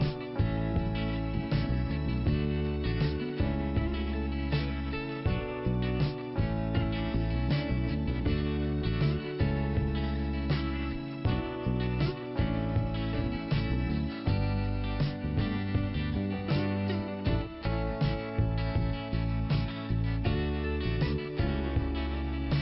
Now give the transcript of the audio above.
(no speech)